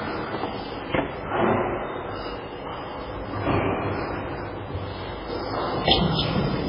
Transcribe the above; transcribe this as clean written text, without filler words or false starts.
(no speech)